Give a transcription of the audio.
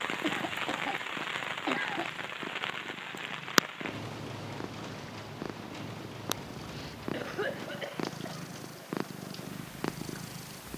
(no speech)